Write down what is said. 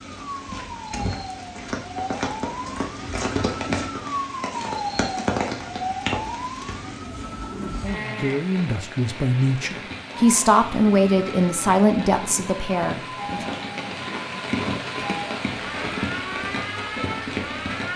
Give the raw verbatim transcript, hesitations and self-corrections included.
Very industrious by nature. He stopped and waited in the silent depths of the pear.